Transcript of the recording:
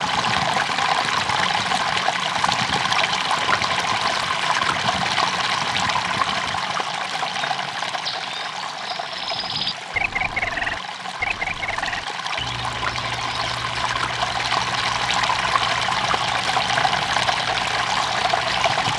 (no speech)